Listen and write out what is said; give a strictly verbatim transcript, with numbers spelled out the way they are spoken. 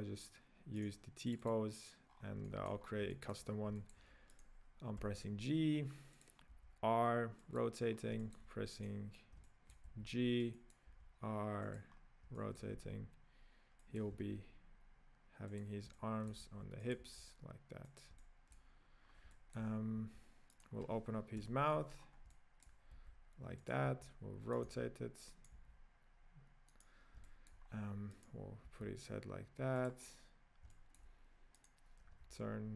just use the T-pose and I'll create a custom one. I'm pressing G, R, rotating, pressing G, R, rotating. He'll be having his arms on the hips like that. Um, we'll open up his mouth like that. We'll rotate it. Um, we'll put his head like that. Turn